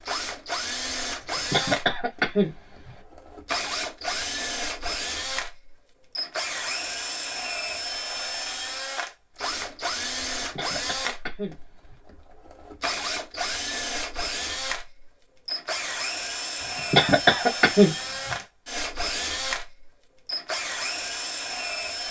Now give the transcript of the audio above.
(no speech)